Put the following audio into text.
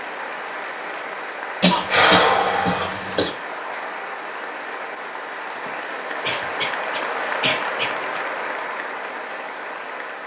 (no speech)